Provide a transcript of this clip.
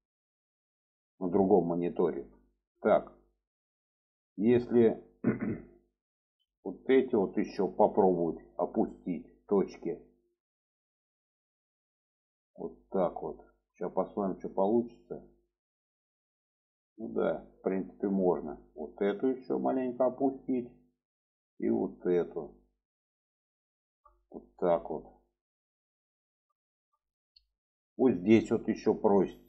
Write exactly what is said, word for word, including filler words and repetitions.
на другом мониторе. Так, если вот эти вот еще попробовать опустить точки. Вот так вот. Сейчас посмотрим, что получится. Ну да, в принципе можно. Вот эту еще маленько опустить. И вот эту. Вот так вот. Вот здесь вот еще просится.